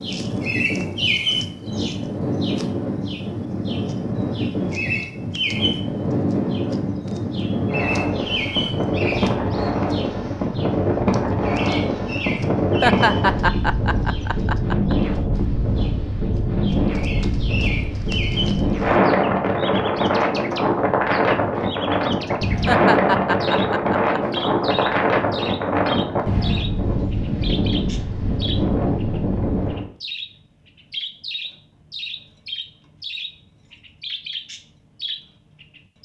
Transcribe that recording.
(no speech)